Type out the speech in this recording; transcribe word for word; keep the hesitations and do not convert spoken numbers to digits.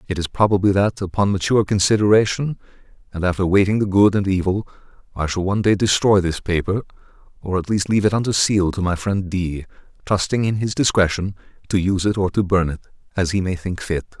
It is probably that, upon mature consideration, and after weighing the good and evil, I shall one day destroy this paper, or at least leave it under seal to my friend D, trusting in his discretion to use it or to burn it, as he may think fit.